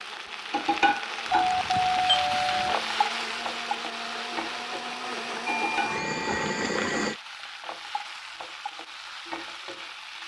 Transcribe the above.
(no speech)